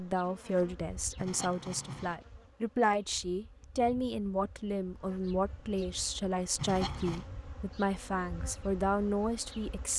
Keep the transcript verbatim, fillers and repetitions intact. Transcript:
thou fearest, and soughtest to fly. Replied she, Tell me in what limb or in what place shall I strike thee with my fangs, for thou knowest we